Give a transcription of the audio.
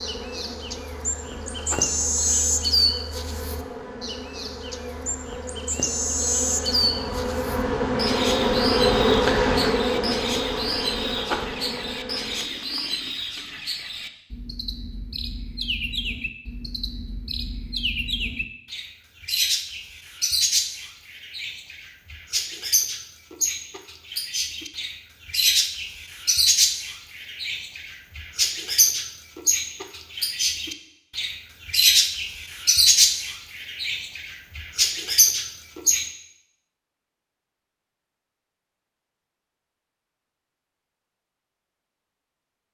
(no speech)